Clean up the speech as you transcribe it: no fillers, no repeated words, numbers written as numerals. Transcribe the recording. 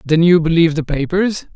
Then you believe the papers?